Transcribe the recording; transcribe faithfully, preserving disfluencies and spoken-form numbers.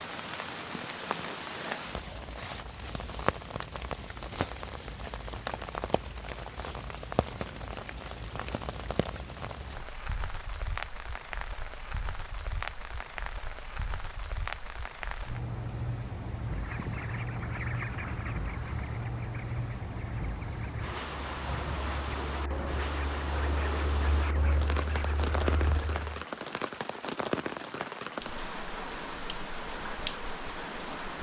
(no speech)